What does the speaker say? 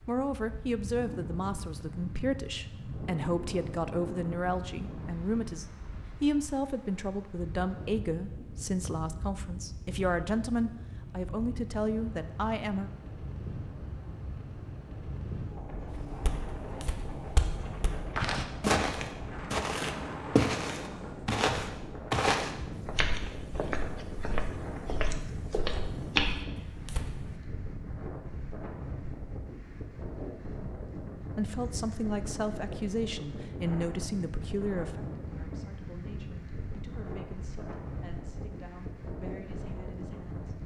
Moreover, he observed that the master was looking peartish, and hoped he had got over the neuralgia and rheumatism. He himself had been troubled with a dumb ague since last conference. If you are a gentleman, I have only to tell you that I am a... and felt something like self-accusation in noticing the peculiar effect of her excitable nature. He took her vacant seat and, sitting down, buried his head in his hands.